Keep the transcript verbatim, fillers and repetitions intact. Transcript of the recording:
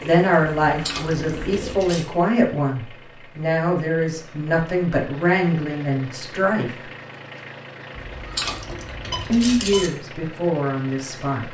Then our life was a peaceful and quiet one. Now there is nothing but wrangling and strife. Two years before on this spot,